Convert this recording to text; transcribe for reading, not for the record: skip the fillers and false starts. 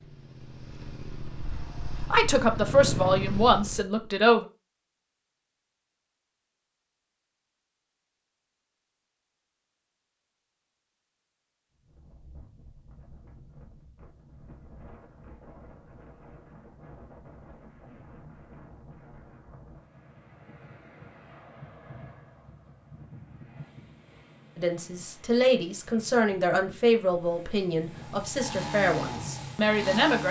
I took up the first volume once and looked it over. To ladies concerning their unfavourable opinion of Sister Fair Ones. Married an emigrant.